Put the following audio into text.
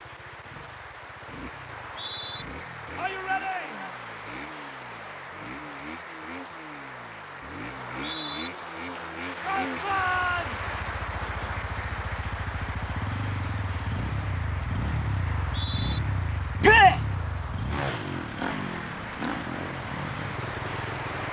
Are you ready?